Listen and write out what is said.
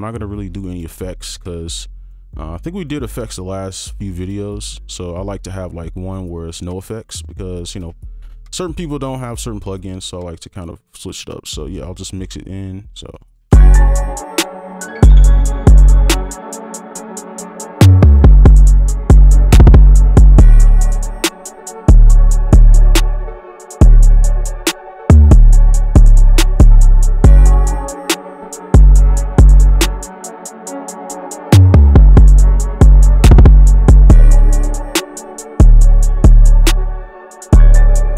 I'm not gonna really do any effects because I think we did effects the last few videos, so I like to have like one where it's no effects because, you know, certain people don't have certain plugins, so I like to kind of switch it up. So yeah, I'll just mix it in. So